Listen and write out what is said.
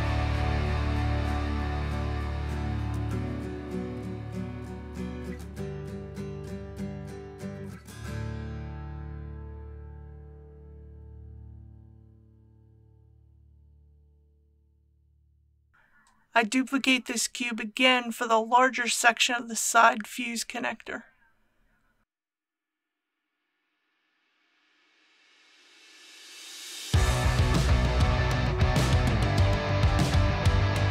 I duplicate this cube again for the larger section of the side fuse connector.